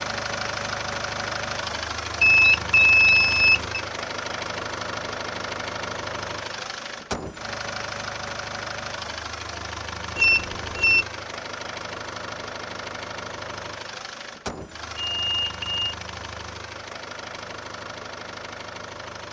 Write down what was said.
(no speech)